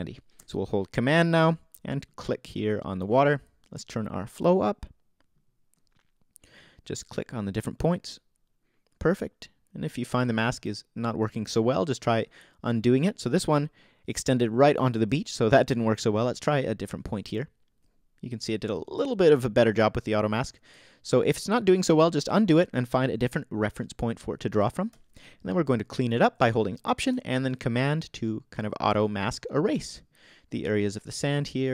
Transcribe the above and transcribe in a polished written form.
So we'll hold Command now and click here on the water. Let's turn our flow up. Just click on the different points. Perfect. And if you find the mask is not working so well, just try undoing it. So this one extended right onto the beach, so that didn't work so well. Let's try a different point here. You can see it did a little bit of a better job with the auto mask. So if it's not doing so well, just undo it and find a different reference point for it to draw from. And then we're going to clean it up by holding Option and then Command to kind of auto mask erase the areas of the sand here.